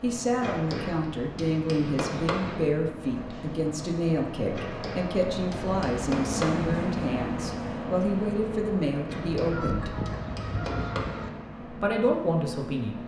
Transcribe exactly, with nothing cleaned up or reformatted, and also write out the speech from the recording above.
He sat on the counter, dangling his big bare feet against a nail keg and catching flies in his sunburned hands while he waited for the mail to be opened. But I don't want his opinion.